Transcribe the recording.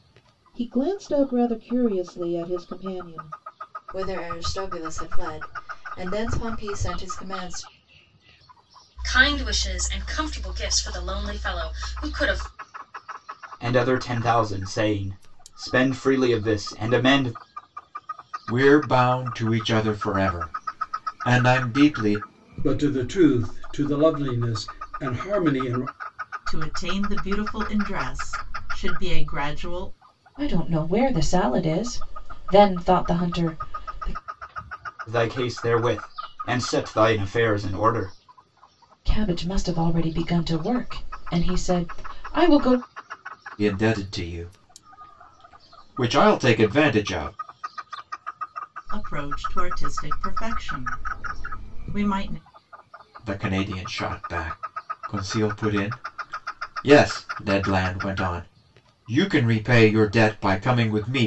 He glanced up rather curiously at his companion, whither Aristobulus had fled, and thence Pompey sent his commands. Kind wishes and comfortable gifts for the lonely fellow who could have... And other 10,000, saying, Spend freely of this, and amend... We're bound to each other forever, and I'm deeply... But to the truth, to the loveliness, and harmony, and... To attain the beautiful in dress should be a gradual... I don't know where the salad is. Then thought the hunter... Thy case therewith, and set thine affairs in order. Cabbage must have already begun to work, and he said, I will go... Be indebted to you, which I'll take advantage of. Approach to artistic perfection. We might... The Canadian shot back. Conseil put in. Yes, Ned Land went on. You can repay your debt by coming with me